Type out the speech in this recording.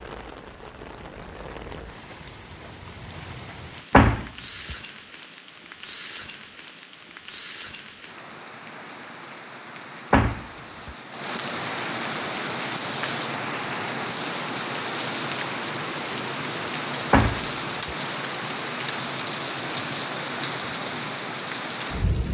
(no speech)